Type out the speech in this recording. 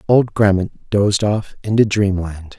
Old Gremmet dozed off into dreamland.